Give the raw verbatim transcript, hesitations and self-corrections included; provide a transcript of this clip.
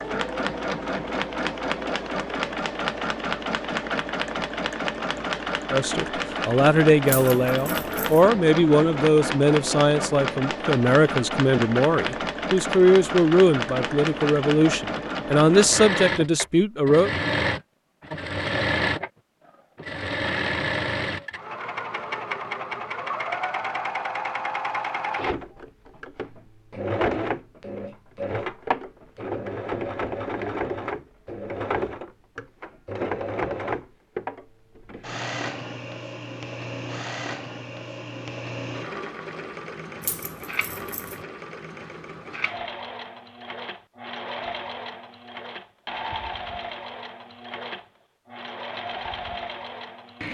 A latter-day Galileo, or maybe one of those men of science like America's Commander Maury, whose careers were ruined by political revolution. And on this subject, a dispute arose.